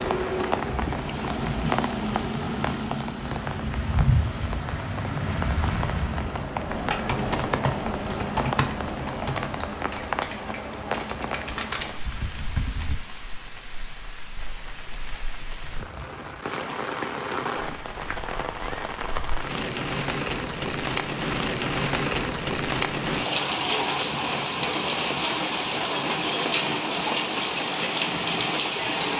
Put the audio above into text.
(no speech)